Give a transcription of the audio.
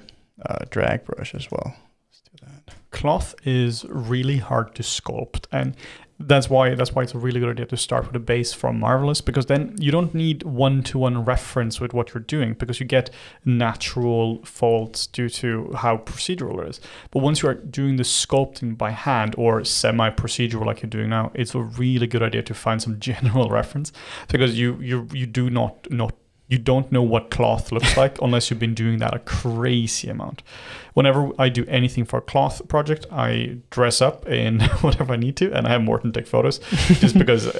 drag brush as well. Let's do that. Cloth is really hard to sculpt, and that's why it's a really good idea to start with a base from Marvelous, because then you don't need one-to-one reference with what you're doing, because you get natural faults due to how procedural it is. But once you are doing the sculpting by hand or semi-procedural like you're doing now, it's a really good idea to find some general reference, because you don't know what cloth looks like unless you've been doing that a crazy amount. Whenever I do anything for a cloth project, I dress up in whatever I need to, and I have Morten take photos just because